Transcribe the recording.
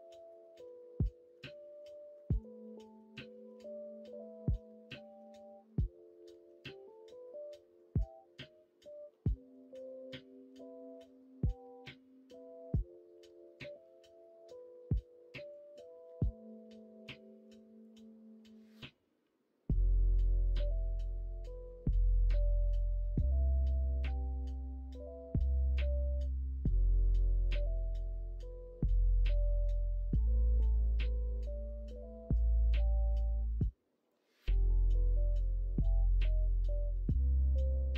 (no speech)